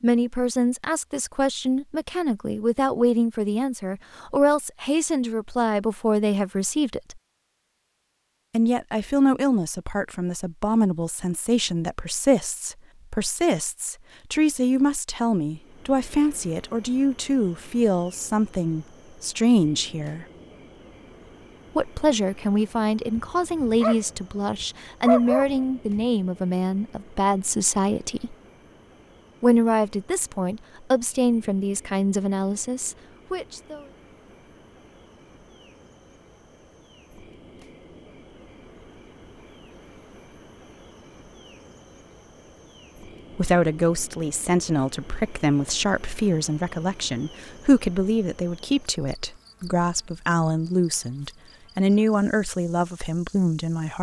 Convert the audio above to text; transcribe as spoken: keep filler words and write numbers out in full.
Many persons ask this question mechanically without waiting for the answer, or else hasten to reply before they have received it. And yet I feel no illness apart from this abominable sensation that persists. Persists? Teresa, you must tell me. Do I fancy it, or do you too feel something strange here? What pleasure can we find in causing ladies to blush and in meriting the name of a man of bad society? When arrived at this point, abstain from these kinds of analysis, which, though... Without a ghostly sentinel to prick them with sharp fears and recollection, who could believe that they would keep to it? The grasp of Alan loosened, and a new unearthly love of him bloomed in my heart.